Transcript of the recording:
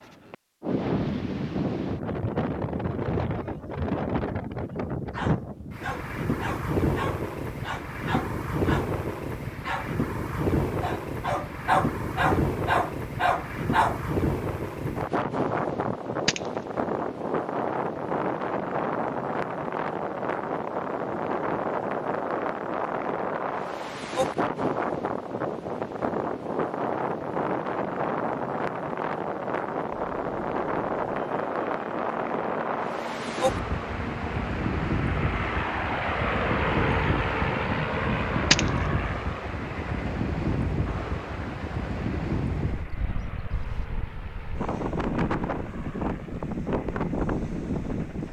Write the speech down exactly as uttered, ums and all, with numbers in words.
(no speech)